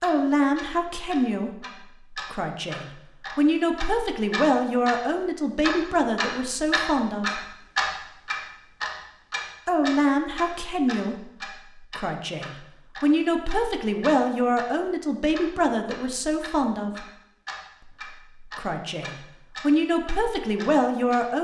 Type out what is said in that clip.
"Oh, Lamb, how can you?" cried Jane, "when you know perfectly well you're our own little baby brother that we're so fond of." "Oh, Lamb, how can you?" cried Jane, "when you know perfectly well you're our own little baby brother that we're so fond of." Cried Jane, "when you know perfectly well you're our own